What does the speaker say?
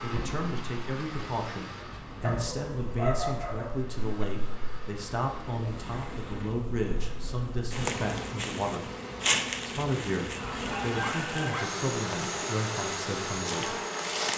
They determined to take every precaution, and instead of advancing directly to the lake, they stopped on the top of a low ridge some distance back from the water. "Spotted Deer, there are two things that trouble me," Running Fox said finally.